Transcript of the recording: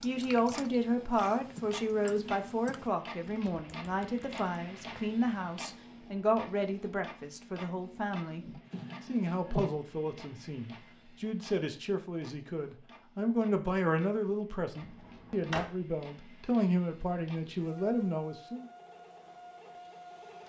Beauty also did her part, for she rose by 4 o'clock every morning, lighted the fires, cleaned the house, and got ready the breakfast for the whole family. Seeing how puzzled Phillotson seemed, Jude said as cheerfully as he could, "I'm going to buy her another little present." He had not rebelled, telling him at parting that she would let him know as soon